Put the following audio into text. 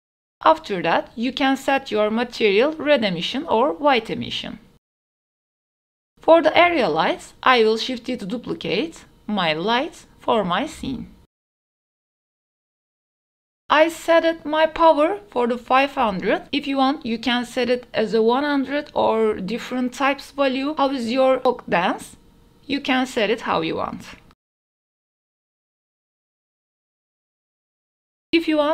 After that, you can set your material red emission or white emission. For the area lights, I will shift it to duplicate my lights for my scene. I set it my power for the 500. If you want, you can set it as a 100 or different types value. How is your folk dance? You can set it how you want. If you want,